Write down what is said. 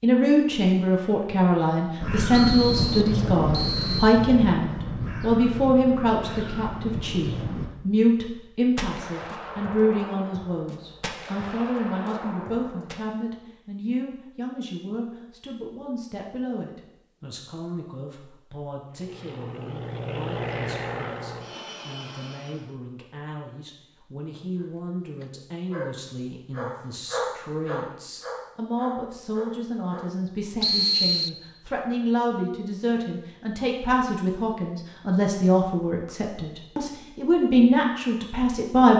In a rude chamber of Fort Caroline the sentinel stood his guard, pike in hand, while before him crouched the captive chief, mute, impassive, and brooding on his woes. My father and my husband were both in the cabinet, and you, young as you were, stood but one step below it. Raskolnikov particularly liked this place and the neighbouring alleys when he wandered aimlessly in the streets. A mob of soldiers and artisans beset his chamber, threatening loudly to desert him and take passage with Hawkins unless the offer were accepted. It wouldn't be natural to pass it by